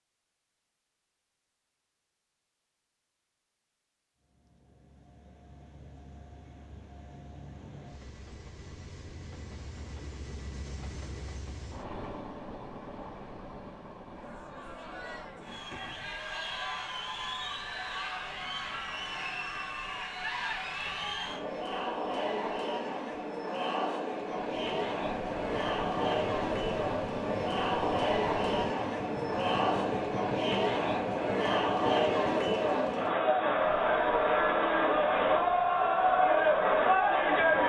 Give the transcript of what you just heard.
(no speech)